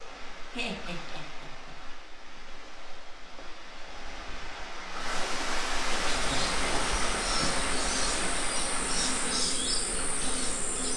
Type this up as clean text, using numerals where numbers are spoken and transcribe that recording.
(no speech)